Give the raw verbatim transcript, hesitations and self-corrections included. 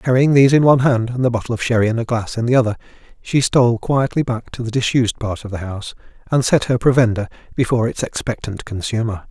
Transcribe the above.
Carrying these in one hand and the bottle of sherry and a glass in the other, she stole quietly back to the disused part of the house, and set her provender before its expectant consumer.